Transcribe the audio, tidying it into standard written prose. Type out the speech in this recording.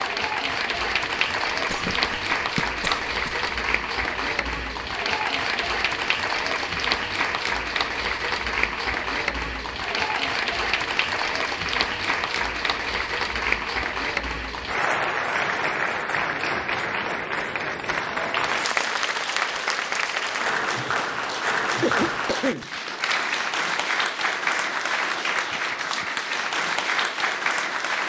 (no speech)